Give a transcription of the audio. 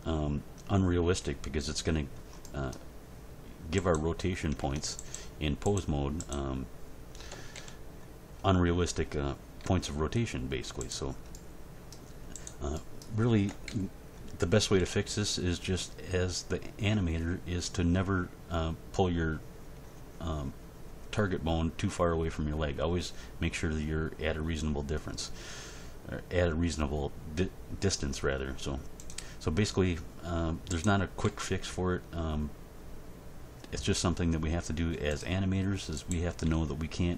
unrealistic, because it's going to give our rotation points in pose mode unrealistic points of rotation, basically. So really the best way to fix this is just, as the animator, is to never pull your target bone too far away from your leg. Always make sure that you're at a reasonable difference, or at a reasonable distance rather. So basically there's not a quick fix for it. It's just something that we have to do as animators, is we have to know that we can't